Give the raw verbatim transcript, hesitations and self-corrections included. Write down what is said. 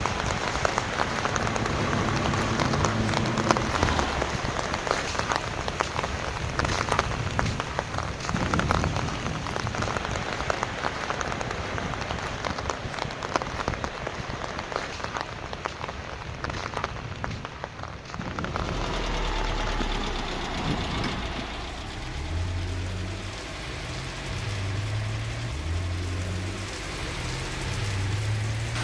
(no speech)